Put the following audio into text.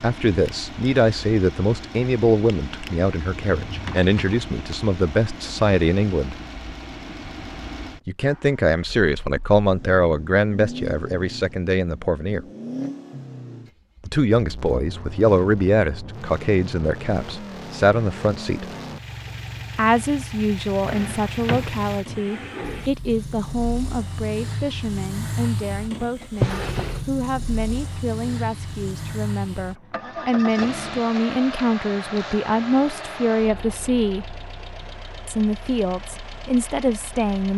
After this, need I say that the most amiable of women took me out in her carriage, and introduced me to some of the best society in England. You can't think I am serious when I call Montero a grand bestia every second day in the Porvenir. The two youngest boys, with yellow Ribiatist cockades in their caps, sat on the front seat. As is usual in such a locality, it is the home of brave fishermen and daring boatmen who have many thrilling rescues to remember, and many stormy encounters with the utmost fury of the sea. In the fields, instead of staying in